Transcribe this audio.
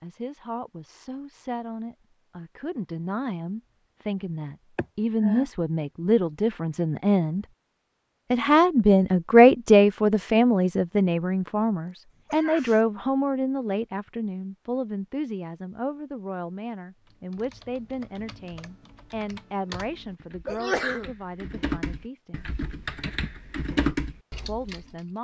as his heart was so set on it, I couldn't deny him, thinking that even this would make little difference in the end. It had been a great day for the families of the neighboring farmers, and they drove homeward in the late afternoon, full of enthusiasm over the royal manner in which they'd been entertained, and admiration for the girls who had provided the fun and feasting. Boldness and